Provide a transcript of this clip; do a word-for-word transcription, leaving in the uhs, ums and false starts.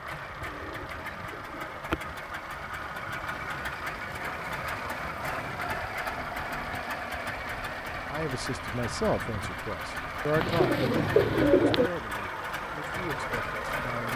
I have assisted myself, answered Quest. There are times when you expect us.